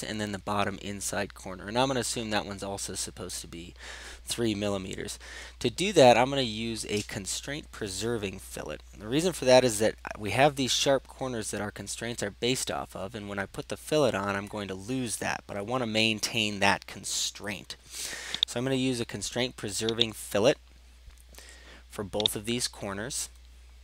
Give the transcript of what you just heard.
and then the bottom inside corner. And I'm going to assume that one's also supposed to be 3 millimeters. To do that, I'm going to use a constraint preserving fillet. The reason for that is that we have these sharp corners that our constraints are based off of, and when I put the fillet on, I'm going to lose that, but I want to maintain that constraint. So I'm going to use a constraint preserving fillet for both of these corners.